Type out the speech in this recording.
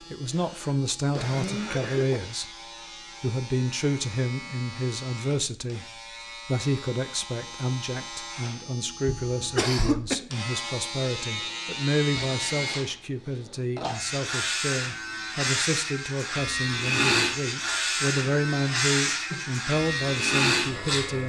It was not from the stout-hearted Cavaliers, who had been true to him in his adversity, that he could expect abject and unscrupulous obedience in his prosperity, but merely by selfish cupidity and selfish fear had assisted to oppress him when he was weak, were the very men who, impelled by the same cupidity